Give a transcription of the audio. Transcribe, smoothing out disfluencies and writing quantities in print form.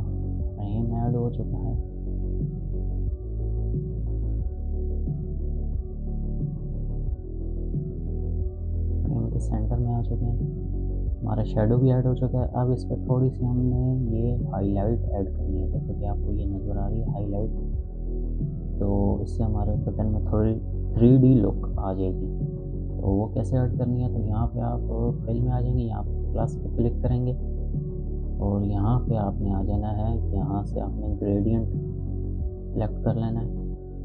Add हो चुका है। फ्रेम के सेंटर में आ चुके हैं। हमारा शेडो भी ऐड हो चुका है। अब इस पर थोड़ी सी हमने ये हाईलाइट ऐड करनी है, जैसे कि आपको ये नज़र आ रही है हाईलाइट। तो इससे हमारे बटन में थोड़ी 3D लुक आ जाएगी। तो वो कैसे ऐड करनी है, तो यहाँ पे आप फाइल में आ जाएंगे, यहाँ प्लस पे क्लिक करेंगे और यहाँ पे आपने आ जाना है। यहाँ से आपने ग्रेडियंट सेलेक्ट कर लेना है।